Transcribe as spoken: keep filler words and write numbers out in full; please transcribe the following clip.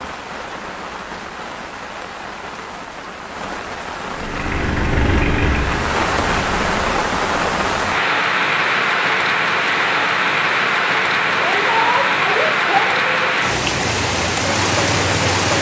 (no speech)